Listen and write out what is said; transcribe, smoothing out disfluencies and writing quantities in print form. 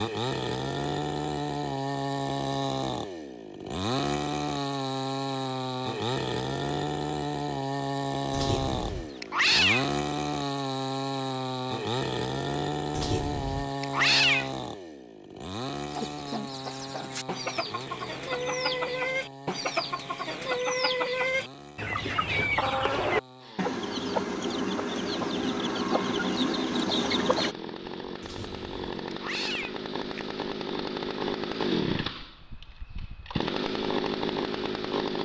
(no speech)